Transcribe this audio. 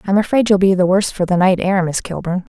I'm afraid you'll be the worse for the night air, Miss Kilburn.